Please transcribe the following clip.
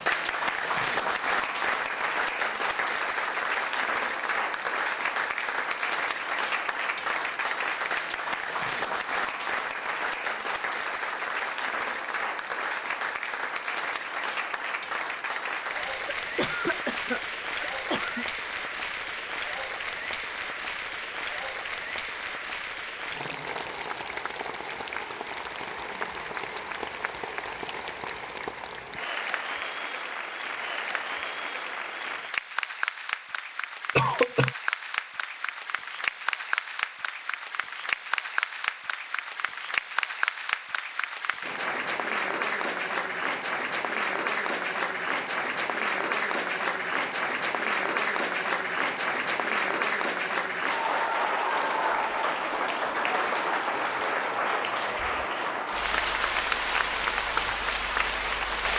(no speech)